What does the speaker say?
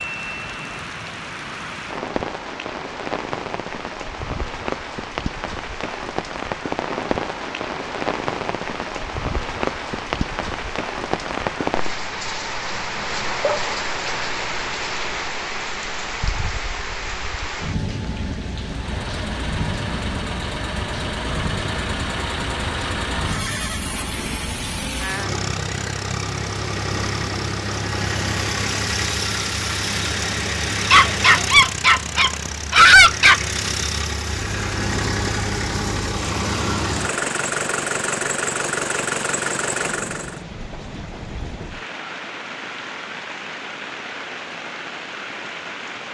(no speech)